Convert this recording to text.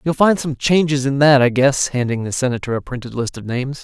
You'll find some changes in that, I guess, handing the senator a printed list of names.